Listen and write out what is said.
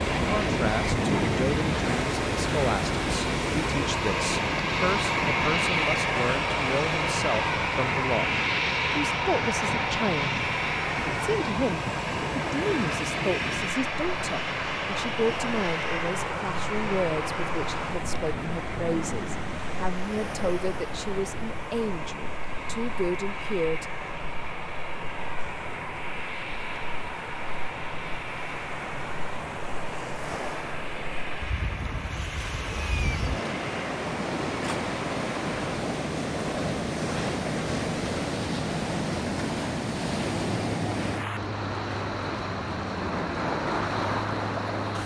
In contrast to the doting dreams of the scholastics, we teach this. First, a person must learn to know himself from the law. He was thoughtless as a child. It seemed to him that Dean was as thoughtless as his daughter, and she brought to mind all those flattering words with which he had spoken her praises, how he had told her that she was an angel, too good and pure to